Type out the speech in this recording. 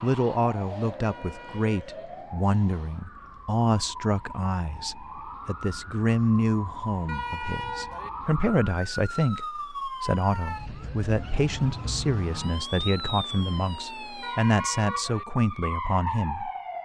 Little Otto looked up with great, wondering, awe-struck eyes at this grim new home of his. "From paradise, I think," said Otto, with that patient seriousness that he had caught from the monks, and that sat so quaintly upon him.